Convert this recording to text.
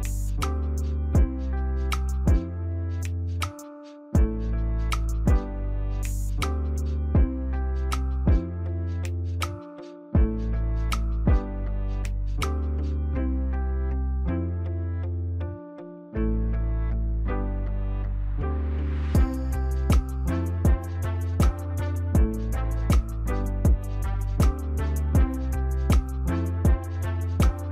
(no speech)